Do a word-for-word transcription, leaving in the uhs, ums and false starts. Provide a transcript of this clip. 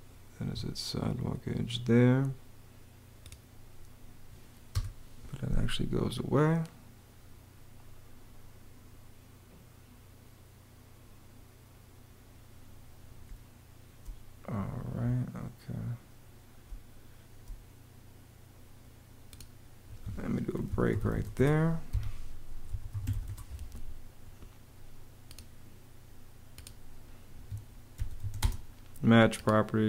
That is its sidewalk edge there. But that actually goes away. Alright, okay. Let me do a break right there. Match properties.